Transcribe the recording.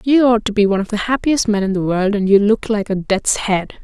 You ought to be one of the happiest men in the world, and you look like a death's head.